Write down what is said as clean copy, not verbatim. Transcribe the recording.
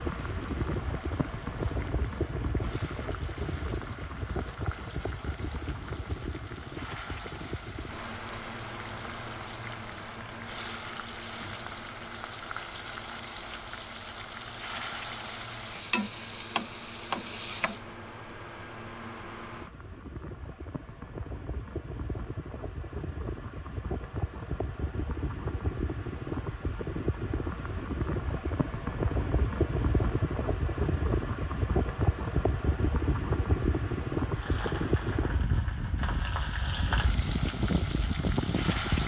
(no speech)